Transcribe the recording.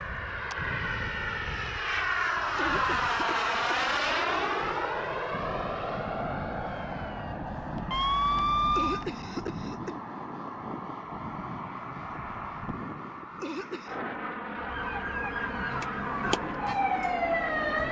(no speech)